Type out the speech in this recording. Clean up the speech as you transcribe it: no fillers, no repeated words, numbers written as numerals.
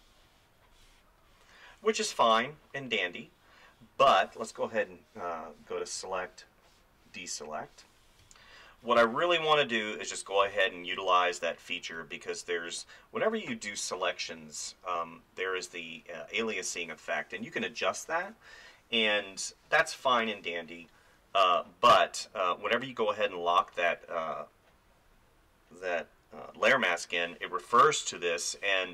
which is fine and dandy. But let's go ahead and go to select, deselect. What I really want to do is just go ahead and utilize that feature, because whenever you do selections, there is the aliasing effect, and you can adjust that, and that's fine and dandy. But whenever you go ahead and lock that layer mask in, it refers to this, and